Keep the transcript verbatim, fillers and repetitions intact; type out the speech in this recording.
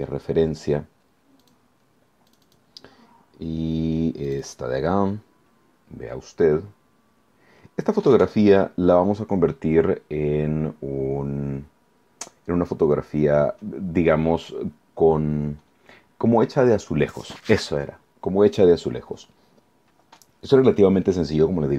referencia. Y esta de acá, vea usted. Esta fotografía la vamos a convertir en, un, en una fotografía, digamos, con, como hecha de azulejos. Eso era, como hecha de azulejos. Eso es relativamente sencillo, como les digo.